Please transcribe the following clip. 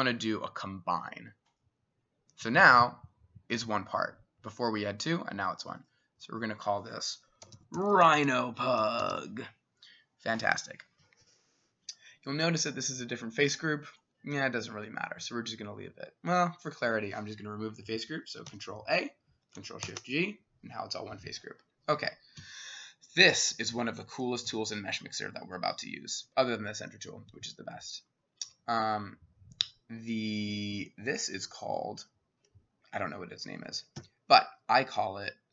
going to do a combine. So now is one part. Before we had 2, and now it's 1. So we're going to call this RhinoPug. Fantastic. You'll notice that this is a different face group. Yeah, it doesn't really matter, so we're just going to leave it. Well, for clarity, I'm just going to remove the face group. So Control-A, Control-Shift-G, and now it's all one face group. Okay. This is one of the coolest tools in Meshmixer that we're about to use, other than the center tool, which is the best. This is called, I don't know what its name is, but I call it